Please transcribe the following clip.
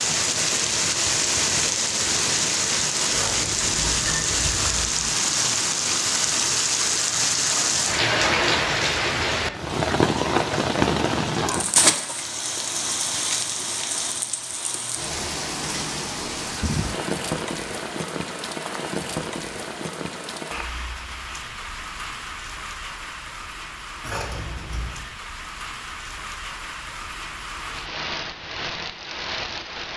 (no speech)